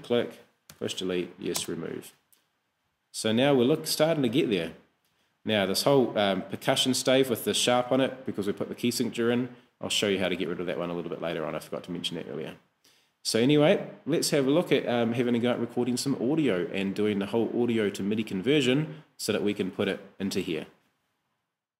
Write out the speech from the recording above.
click, push delete, yes, remove. So now we're starting to get there. Now this whole percussion stave with the sharp on it, because we put the key signature in, I'll show you how to get rid of that one a little bit later on. I forgot to mention that earlier. So anyway, let's have a look at having a go at recording some audio and doing the whole audio to MIDI conversion so that we can put it into here.